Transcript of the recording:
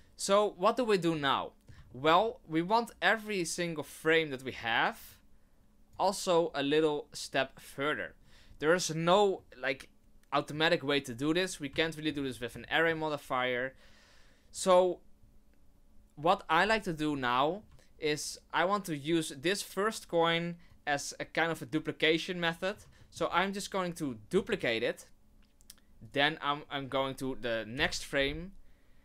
So what do we do now? Well, we want every single frame that we have also a little step further. There is no like automatic way to do this. We can't really do this with an array modifier. So what I like to do now is I want to use this first coin as a kind of a duplication method. So I'm just going to duplicate it. Then I'm going to the next frame